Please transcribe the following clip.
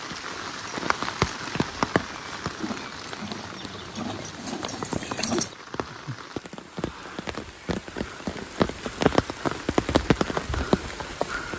(no speech)